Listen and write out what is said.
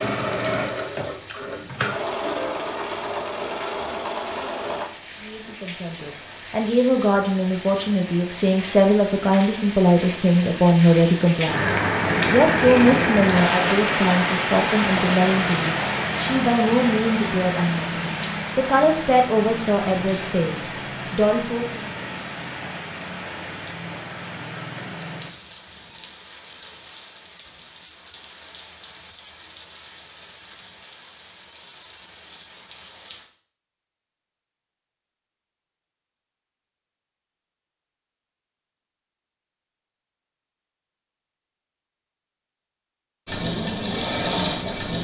Beauty consented, and gave her guardian an opportunity of saying several of the kindest and politest things upon her ready compliance. Yet though Miss Milner at those times was softened into melancholy, she by no means appeared unhappy. The colour spread over Sir Edward's face. Dorriforth